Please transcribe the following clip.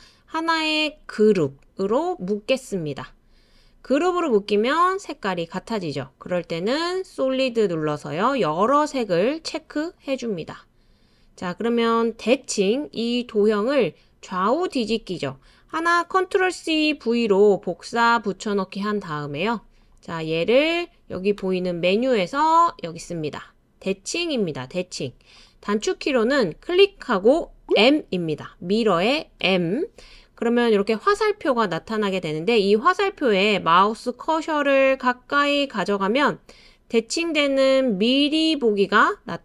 하나의 그룹으로 묶겠습니다. 그룹으로 묶이면 색깔이 같아지죠. 그럴 때는 솔리드 눌러서요. 여러 색을 체크해 줍니다. 자, 그러면 대칭 이 도형을 좌우 뒤집기죠. 하나 컨트롤 C, V로 복사 붙여넣기 한 다음에요. 자, 얘를 여기 보이는 메뉴에서 여기 있습니다. 대칭입니다. 대칭. 단축키로는 클릭하고 M입니다. 미러의 M. 그러면 이렇게 화살표가 나타나게 되는데 이 화살표에 마우스 커서를 가까이 가져가면 대칭되는 미리 보기가 나타납니다.